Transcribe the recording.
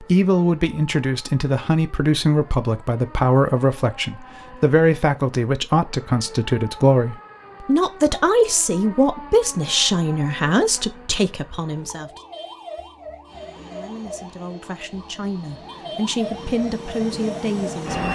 Evil would be introduced into the honey-producing republic by the power of reflection, the very faculty which ought to constitute its glory. Not that I see what business Shiner has to take upon himself. Reminiscent of old-fashioned china, and she had pinned a posy of daisies on